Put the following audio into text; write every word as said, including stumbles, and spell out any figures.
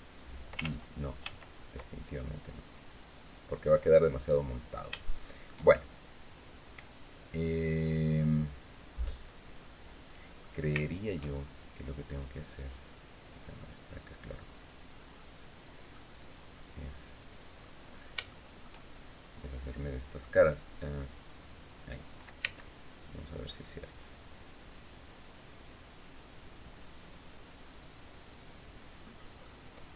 Y no, definitivamente no, porque va a quedar demasiado montado. Bueno, eh, creería yo que lo que tengo que hacer, déjame estar acá claro, es deshacerme de estas caras. Ah, ahí. Vamos a ver si es cierto.